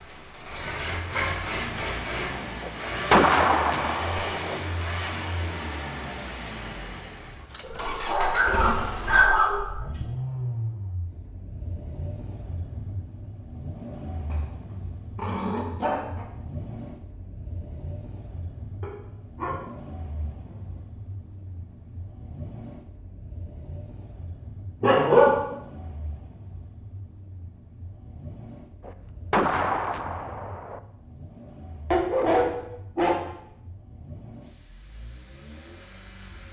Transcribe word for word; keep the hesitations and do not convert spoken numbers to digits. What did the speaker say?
(no speech)